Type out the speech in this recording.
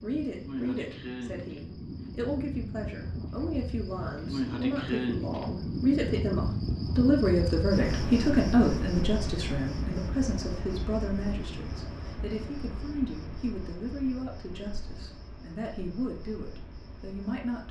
Read it, said he. It will give you pleasure. Only a few lines. Will not take you long. Read it, Emma. Delivery of the verdict. He took an oath in the justice room in the presence of his brother magistrates that if he could find you, he would deliver you up to justice, and that he would do it, though you might not